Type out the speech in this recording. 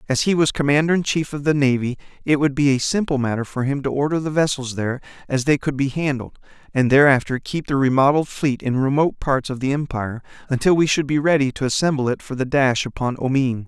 As he was Commander-in-Chief of the Navy, it would be a simple matter for him to order the vessels there as they could be handled, and thereafter keep the remodeled fleet in remote parts of the empire until we should be ready to assemble it for the dash upon Omin.